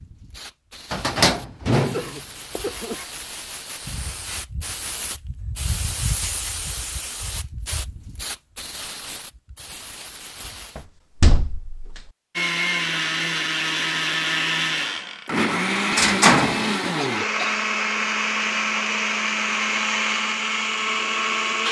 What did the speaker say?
(no speech)